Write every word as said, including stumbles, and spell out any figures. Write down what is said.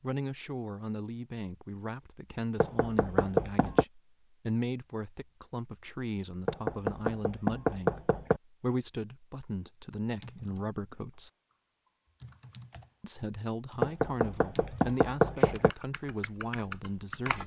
Running ashore on the lee bank, we wrapped the canvas awning around the baggage and made for a thick clump of trees on the top of an island mud bank, where we stood buttoned to the neck in rubber coats. Had held high carnival, and the aspect of the country was wild and deserted.